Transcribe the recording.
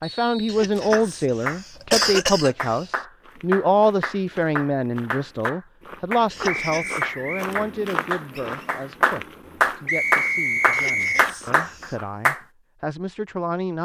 I found he was an old sailor, kept a public house, knew all the seafaring men in Bristol, had lost his health ashore, and wanted a good berth as cook to get to sea again. Said I, has Mr. Trelawney not